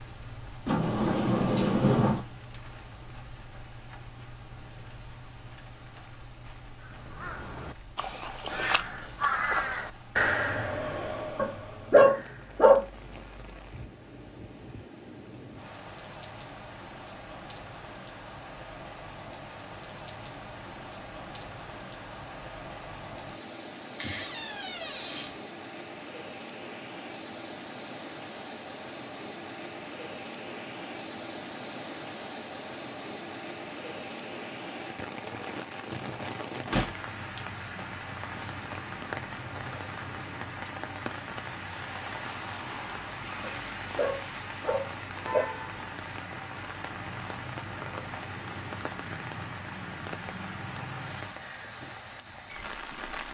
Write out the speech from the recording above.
(no speech)